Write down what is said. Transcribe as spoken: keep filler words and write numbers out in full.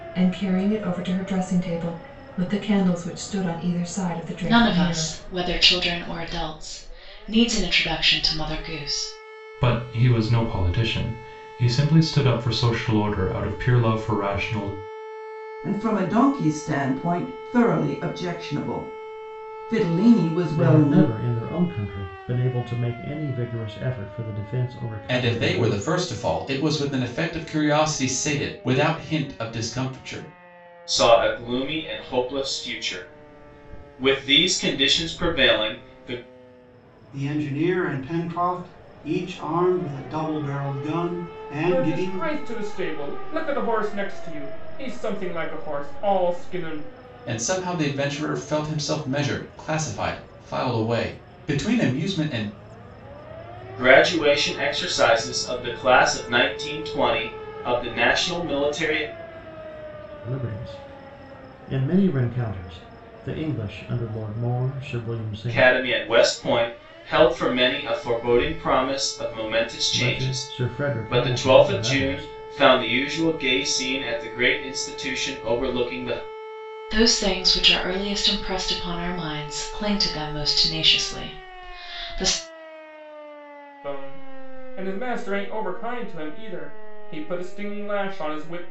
and carrying it over to her dressing table, with the candles which stood on either side of the draped mirror. None of us, whether children or adults, needs an introduction to Mother Goose. But he was no politician. He simply stood up for social order out of pure love for rational, and from a donkey's standpoint, thoroughly objectionable. Fidilini was well known. They have never in their own country been able to make any vigorous effort for the defense over. And if they were the first to fall, it was with an effect of curiosity sated, without hint of discomfiture. Saw a gloomy and hopeless future. With these conditions prevailing, the the engineer and Pencroft, each armed with a double-barreled gun, and You're giving disgrace to the stable. Look at the horse next to you. He's something like a horse, all skin and... And somehow the adventurer felt himself measured, classified, filed away. Between amusement and... graduation exercises of the class of nineteen twenty of the National Military... Liberties. In many encounters, the English under Lord Moore, Sir William Singer... Academy at West Point held for many a foreboding promise of momentous changes, Sir Frederick but the twelfth of June found the usual gay scene at the great institution overlooking the... Those things which are earliest impressed upon our minds cling to them most tenaciously. The um, and his master ain't overkind to him either. He put a stinging lash on his whip.